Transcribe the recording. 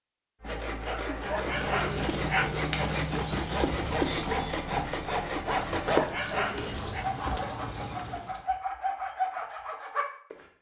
(no speech)